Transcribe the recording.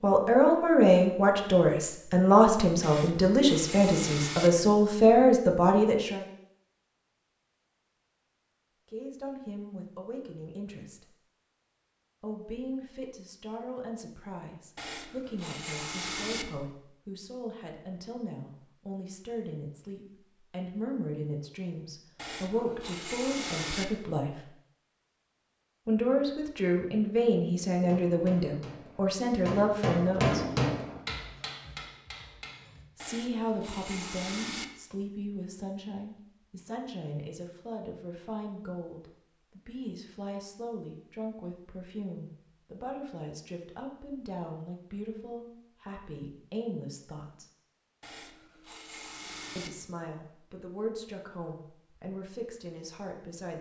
while Earle Moray watched Doris and lost himself in delicious fantasies of a soul fair as the body that Charlotte gazed on him with awakening interest. O being fit to startle and surprise, looking at her, this boy poet, whose soul had until now only stirred in its sleep and murmured in its dreams, awoke to full and perfect life. When Doris withdrew, in vain he sang under the window, or sent her love-full notes. See how the poppies bend, sleepy with sunshine. The sunshine is a flood of refined gold. The bees fly slowly, drunk with perfume. The butterflies drift up and down like beautiful, happy, aimless thoughts. He tried to smile, but the words struck home, and were fixed in his heart beside